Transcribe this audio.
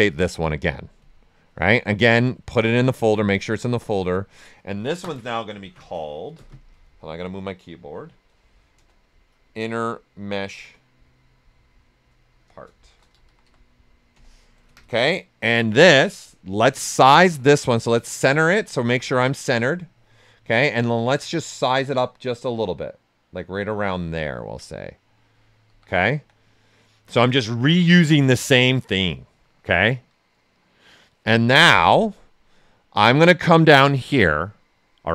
this one again, right? Again, put it in the folder, make sure it's in the folder. And this one's now going to be called, I'm going to move my keyboard, inner mesh part. Okay, and this, let's size this one. So let's center it. So make sure I'm centered. Okay, and then let's just size it up just a little bit. Like right around there, we'll say. Okay, so I'm just reusing the same thing. Okay, and now I'm going to come down here